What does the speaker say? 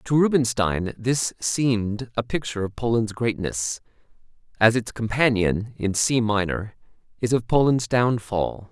To Rubinstein, this seemed a picture of Poland's greatness, as its companion, in C minor, is of Poland's downfall.